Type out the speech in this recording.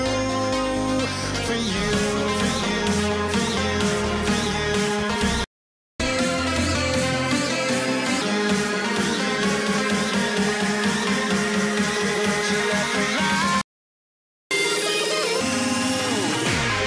(no speech)